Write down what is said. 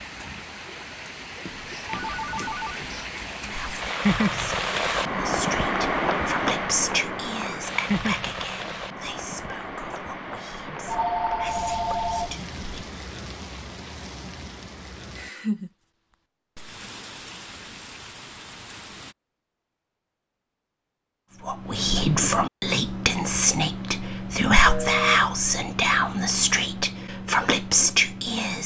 Straight from lips to ears and back again, they spoke of what weaves as secrets do in the what weed from leaped and snaked throughout the house and down the street, from lips to ears